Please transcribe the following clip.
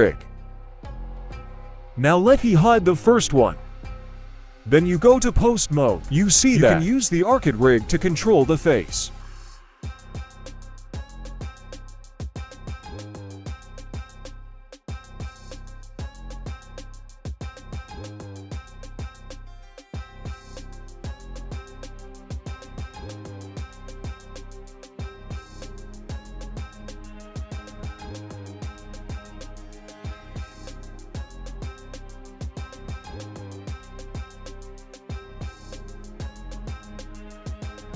trick. Now let he hide the first one. Then you go to post mode. You see that you can use the Arcade rig to control the face.